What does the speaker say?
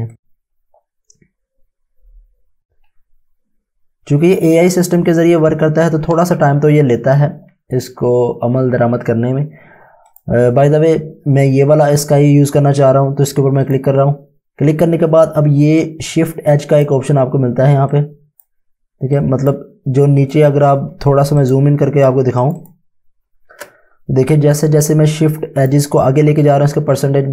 चूँकि ये AI system के ज़रिए वर्क करता है तो थोड़ा सा टाइम तो ये लेता है इसको अमल दरामद करने में। बाय द वे मैं ये वाला इसका ही यूज़ करना चाह रहा हूँ तो इसके ऊपर मैं क्लिक कर रहा हूँ। क्लिक करने के बाद अब ये शिफ्ट एच का एक ऑप्शन आपको मिलता है यहाँ पे, ठीक है। मतलब जो नीचे अगर आप थोड़ा सा मैं जूम इन करके आपको दिखाऊं, देखिए जैसे जैसे मैं शिफ्ट एजेस को आगे लेके जा रहा हूँ इसका परसेंटेज